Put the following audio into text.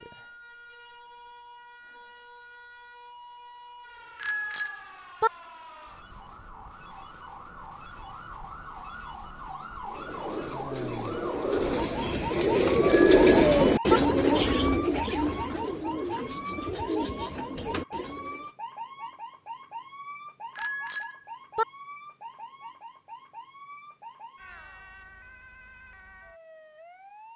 (no speech)